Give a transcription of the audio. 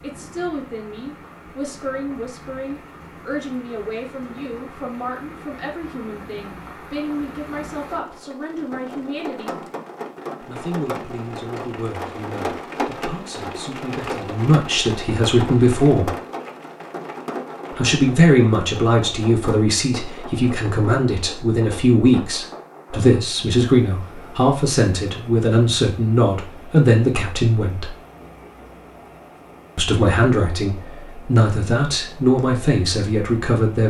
It's still within me, whispering, urging me away from you, from Martin, from every human thing, bidding me give myself up, surrender my humanity. Nothing will please all the world, you know. The parson will suit me better than much that he has written before. I should be very much obliged to you for the receipt if you can command it within a few weeks. To this Mrs. Greenow half assented with an uncertain nod, and then the captain went. Most of my handwriting, neither that nor my face have yet recovered their